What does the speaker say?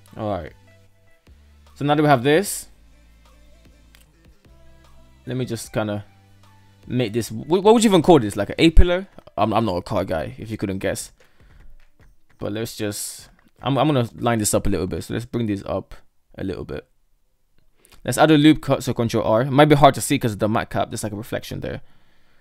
Alright. So now that we have this, let me just kind of make this. What would you even call this? Like an A-pillar? I'm not a car guy, if you couldn't guess. But let's just. I'm gonna line this up a little bit. So let's bring these up a little bit. Let's add a loop cut. So Control R. It might be hard to see because of the matte cap. There's like a reflection there.